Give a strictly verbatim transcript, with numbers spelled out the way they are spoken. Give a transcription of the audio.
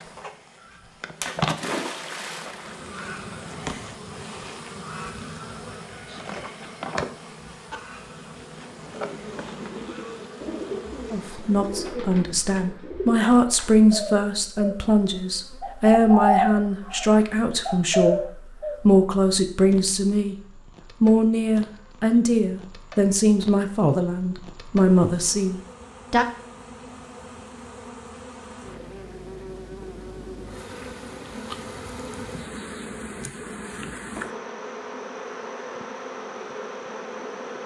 Not understand. My heart springs first and plunges, ere my hand strike out from shore. More close it brings to me, more near and dear than seems my fatherland, my mother sea. Duck.